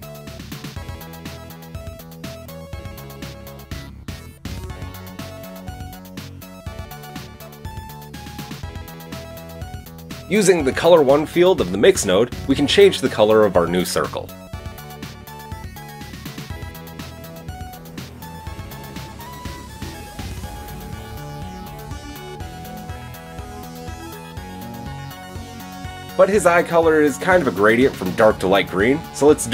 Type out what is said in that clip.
Using the Color 1 field of the Mix node, we can change the color of our new circle. But his eye color is kind of a gradient from dark to light green, so let's